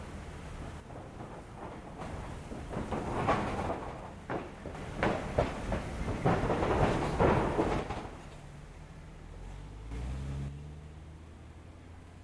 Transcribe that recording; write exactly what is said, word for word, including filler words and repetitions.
(no speech)